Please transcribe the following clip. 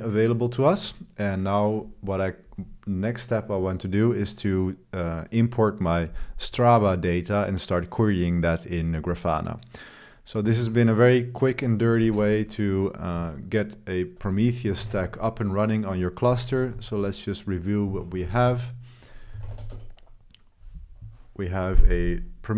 available to us. And now next step I want to do is to import my Strava data and start querying that in Grafana. So this has been a very quick and dirty way to get a Prometheus stack up and running on your cluster. So let's just review what we have. We have a